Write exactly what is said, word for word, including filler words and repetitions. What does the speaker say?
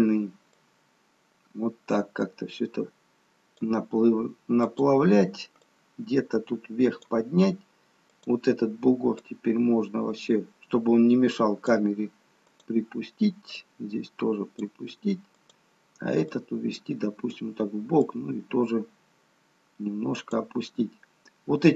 Вот так как-то все это наплыв, наплавлять, где-то тут вверх поднять. Вот этот бугор теперь можно вообще, чтобы он не мешал камере, припустить. Здесь тоже припустить. А этот увести, допустим, вот так в бок, ну и тоже немножко опустить. Вот эти